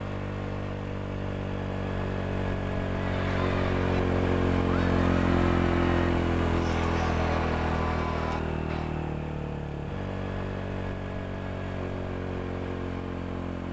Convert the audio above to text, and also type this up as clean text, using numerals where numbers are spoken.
(no speech)